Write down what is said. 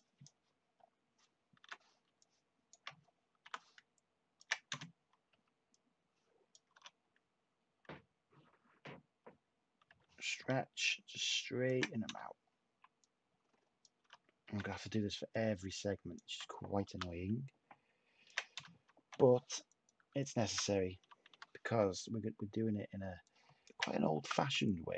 Stretch, just straighten them out. I'm going to have to do this for every segment, which is quite annoying. But it's necessary because we're doing it in a quite an old-fashioned way.